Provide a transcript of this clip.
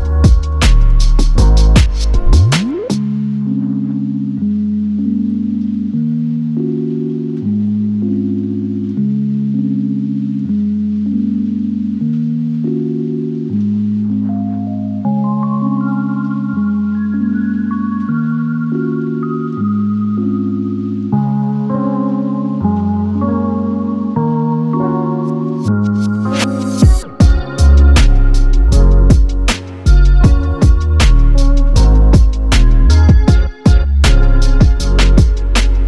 (no speech)